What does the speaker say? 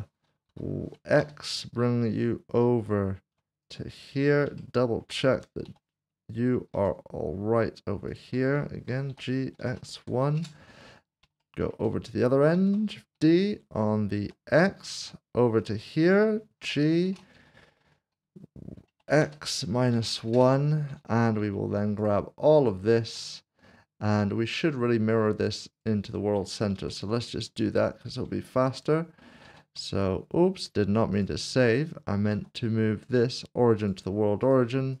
X bring you over to here. Double check that you are all right over here. Again, GX1. Go over to the other end, D on the X, over to here, G, X minus 1, and we will then grab all of this, and we should really mirror this into the world center. So let's just do that because it'll be faster. So, oops, did not mean to save. I meant to move this origin to the world origin.